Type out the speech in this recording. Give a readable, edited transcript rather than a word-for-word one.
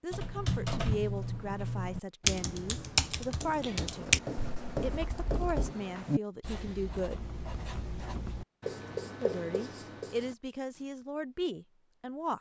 It is a comfort to be able to gratify such grandees with a farthing or two. It makes the poorest man feel that he can do good. Gertie, it is because he is Lord B. and walks.